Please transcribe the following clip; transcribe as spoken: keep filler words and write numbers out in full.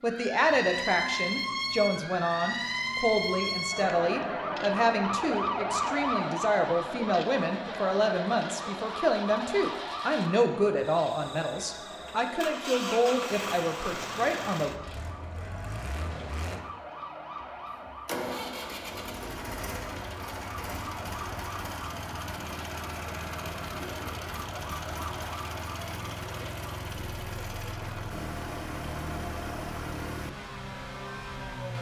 With the added attraction, Jones went on, coldly and steadily, of having two extremely desirable female women for eleven months before killing them too. I'm no good at all on metals. I couldn't feel gold if I were perched right on the...